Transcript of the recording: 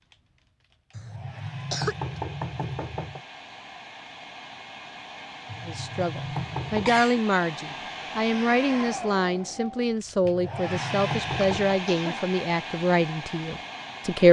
Struggle. My darling Margie, I am writing this line simply and solely for the selfish pleasure I gain from the act of writing to you. To care